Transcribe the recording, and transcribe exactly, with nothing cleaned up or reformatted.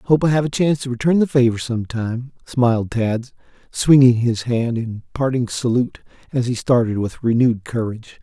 Hope I have a chance to return the favor sometime, smiled Tad, swinging his hand in parting salute as he started with renewed courage.